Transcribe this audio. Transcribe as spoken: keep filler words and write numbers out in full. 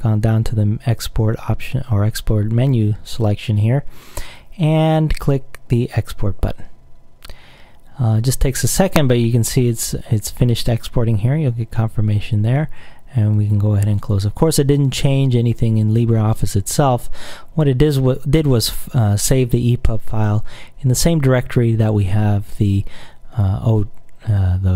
gone down to the export option or export menu selection here and click the export button. Uh, it just takes a second, but you can see it's it's finished exporting here. You'll get confirmation there, and we can go ahead and close. Of course, it didn't change anything in LibreOffice itself. What it did, what did was uh, save the E P U B file in the same directory that we have the uh, oh, uh, the